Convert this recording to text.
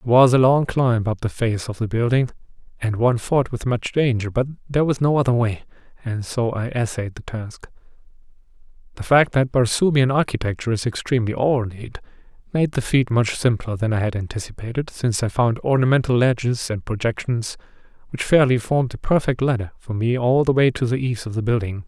was a long climb up the face of the building, and one fought with much danger, but there was no other way, and so I essayed the task. The fact that Barsoomian architecture is extremely ornate made the feat much simpler than I had anticipated, since I found ornamental ledges and projections which fairly formed the perfect ladder for me all the way to the eaves of the building.